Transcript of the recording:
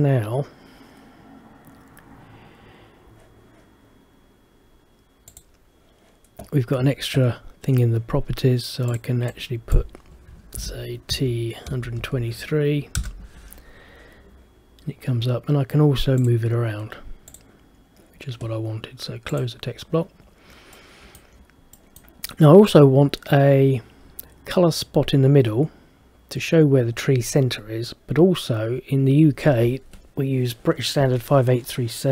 Now, we've got an extra thing in the properties, so I can actually put, say, T123, and it comes up, and I can also move it around, which is what I wanted. So close the text block. Now I also want a colour spot in the middle to show where the tree centre is, but also in the UK we use British Standard 5837